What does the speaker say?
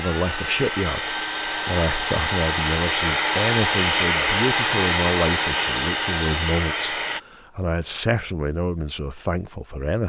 the left of Shipyard. And I thought I'd never seen anything so beautiful in my life as she looked in those moments, and I had certainly never been so thankful for anything.